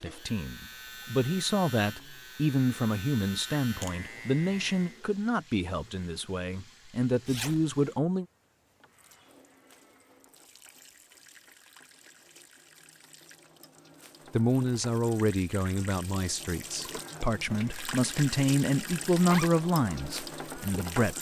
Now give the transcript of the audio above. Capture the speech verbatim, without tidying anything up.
fifteen. But he saw that, even from a human standpoint, the nation could not be helped in this way, and that the Jews would only The mourners are already going about my streets. Parchment must contain an equal number of lines, and the breadth